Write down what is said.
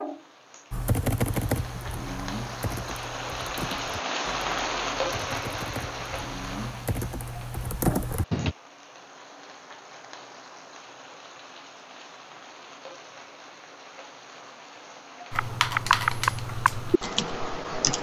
(no speech)